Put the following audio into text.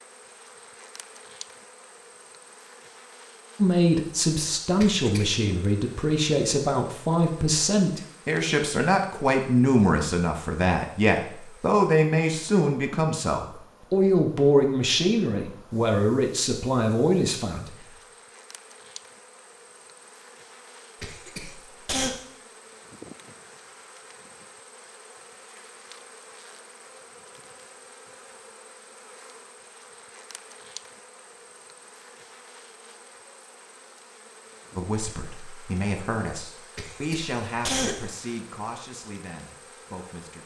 Made substantial machinery depreciates about 5%. Airships are not quite numerous enough for that yet, though they may soon become so. Oil boring machinery, where a rich supply of oil is found. But whispered. He may have heard us. We shall have to proceed cautiously then, spoke Mr.